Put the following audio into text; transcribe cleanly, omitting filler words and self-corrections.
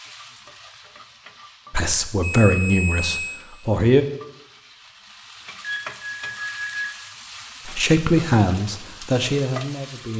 Pests were very numerous, or here shapely hands that she had never been